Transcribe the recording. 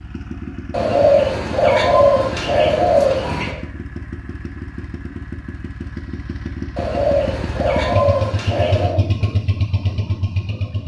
(no speech)